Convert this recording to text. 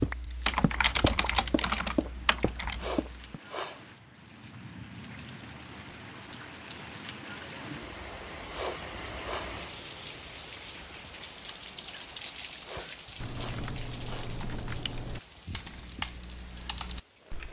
(no speech)